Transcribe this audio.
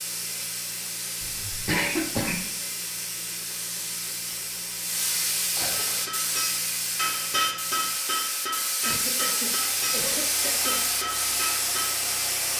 (no speech)